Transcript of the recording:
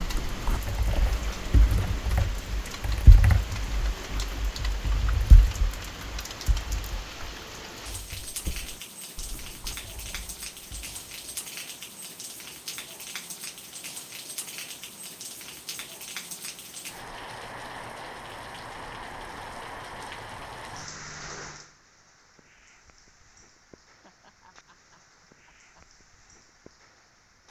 (no speech)